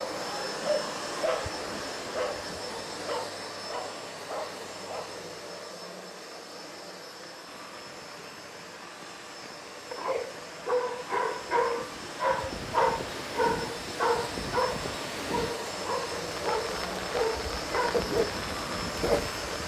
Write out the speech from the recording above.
(no speech)